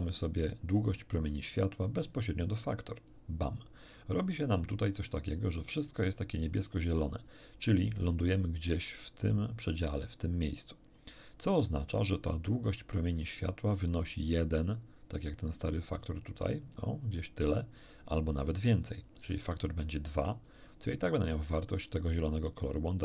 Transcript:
Mamy sobie długość promieni światła bezpośrednio do faktor. Bam! Robi się nam tutaj coś takiego, że wszystko jest takie niebiesko-zielone, czyli lądujemy gdzieś w tym przedziale, w tym miejscu. Co oznacza, że ta długość promieni światła wynosi 1, tak jak ten stary faktor tutaj, gdzieś tyle, albo nawet więcej. Czyli faktor będzie 2, to i tak będę miał wartość tego zielonego koloru, bo on